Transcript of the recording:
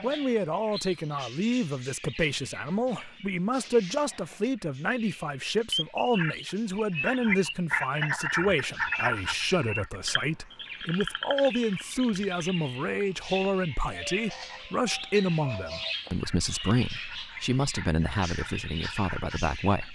When we had all taken our leave of this capacious animal, we mustered just a fleet of 95 ships of all nations who had been in this confined situation. I shuddered at the sight, and with all the enthusiasm of rage, horror, and piety, rushed in among them. And was Mrs. Breen. She must have been in the habit of visiting your father by the back way.